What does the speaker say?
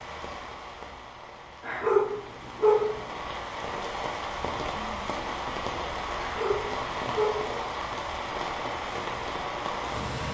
(no speech)